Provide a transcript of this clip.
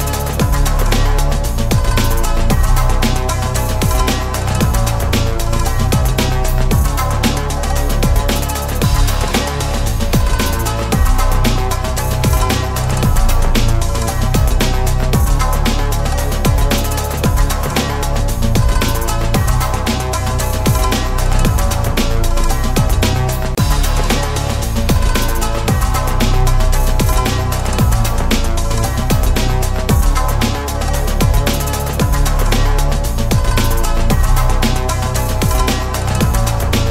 (no speech)